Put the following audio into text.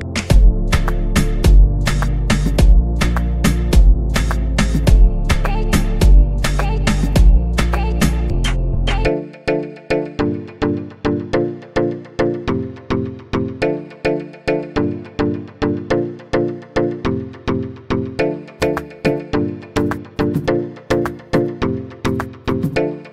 (no speech)